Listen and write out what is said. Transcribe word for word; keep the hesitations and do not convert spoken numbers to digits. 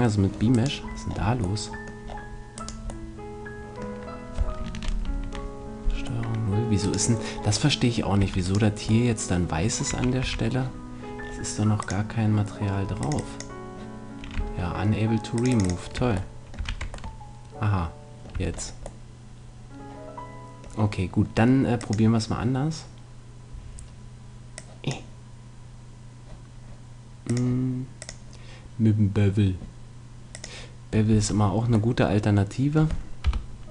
Also mit B-Mesh? Was ist denn da los? Steuerung null. Wieso ist denn... Das verstehe ich auch nicht. Wieso das hier jetzt dann weiß ist an der Stelle? Es ist doch noch gar kein Material drauf. Ja, unable to remove. Toll. Aha. Jetzt. Okay, gut. Dann äh, probieren wir es mal anders. Eh. Mm. Mit dem Bevel. Bevel ist immer auch eine gute Alternative.